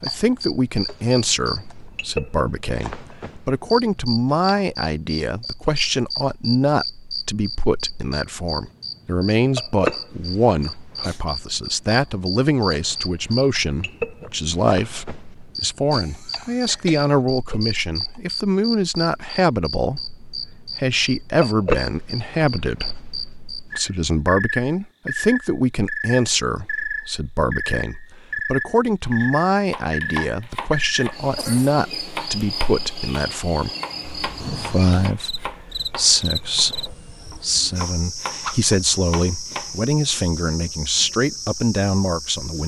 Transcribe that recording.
I think that we can answer, said Barbicane. But according to my idea, the question ought not to be put in that form. There remains but one hypothesis, that of a living race to which motion, which is life, is foreign. I ask the Honorable Commission, if the moon is not habitable, has she ever been inhabited? Citizen Barbicane? I think that we can answer, said Barbicane. But according to my idea, the question ought not to be put in that form. 5, 6, 7, he said slowly, wetting his finger and making straight up and down marks on the window.